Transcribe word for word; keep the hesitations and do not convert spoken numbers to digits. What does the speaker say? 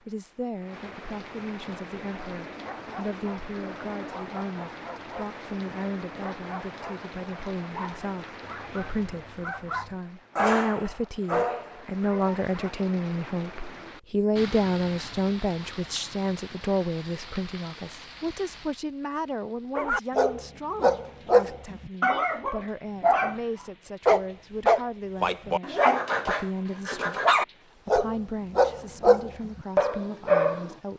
It is there that the proclamations of the Emperor and of the Imperial Guard to the army, brought from the island of Elba and dictated by Napoleon himself, were printed for the first time. Worn out with fatigue, and no longer entertaining any hope, he lay down on a stone bench which stands at the doorway of this printing office. "What does fortune matter when one is young and strong?" asked Tephany, but her aunt, amazed at such words, would hardly let her finish. At the end of the street, a pine branch, suspended from a crossbeam of iron, was out